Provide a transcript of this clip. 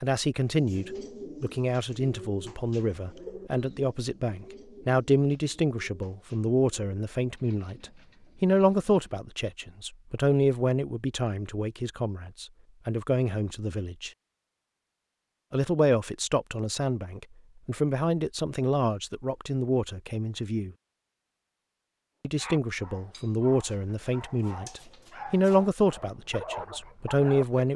and as he continued, looking out at intervals upon the river and at the opposite bank, now dimly distinguishable from the water in the faint moonlight, he no longer thought about the Chechens, but only of when it would be time to wake his comrades, and of going home to the village. A little way off it stopped on a sandbank, and from behind it something large that rocked in the water came into view. Distinguishable from the water in the faint moonlight, he no longer thought about the Chechens, but only of when it